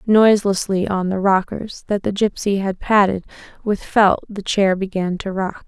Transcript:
noiselessly on the rockers that the gypsy had patted with felt, the chair began to rock.